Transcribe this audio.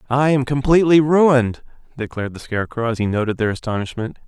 "I am completely ruined," declared the Scarecrow as he noted their astonishment.